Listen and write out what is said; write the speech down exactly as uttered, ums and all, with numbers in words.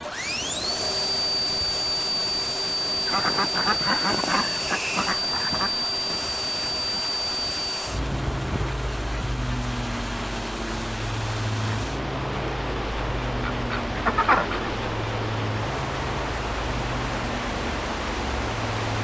(no speech)